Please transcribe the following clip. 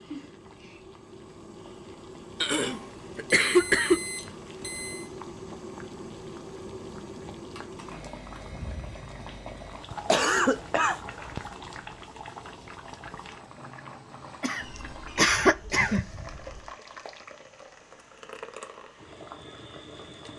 (no speech)